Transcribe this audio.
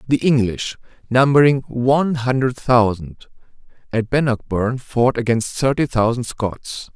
The English, numbering 100,000, at Bannockburn fought against 30,000 Scots.